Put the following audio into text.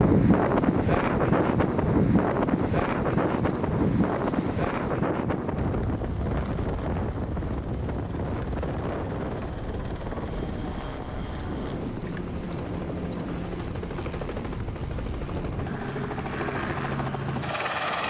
(no speech)